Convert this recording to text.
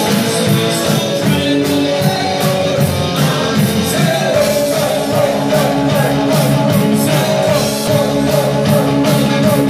(no speech)